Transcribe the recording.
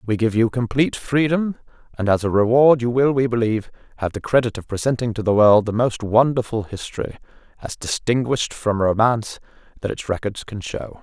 We give you complete freedom, and as a reward you will, we believe, have the credit of presenting to the world the most wonderful history, as distinguished from romance, that its records can show.